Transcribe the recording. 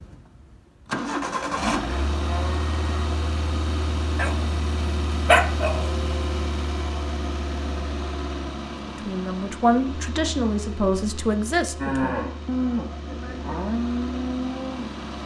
Between them, which one traditionally supposes to exist between.